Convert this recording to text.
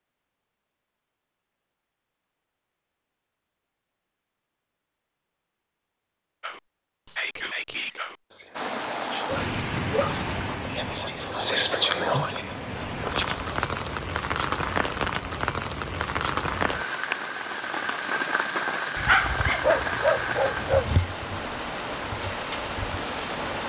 (no speech)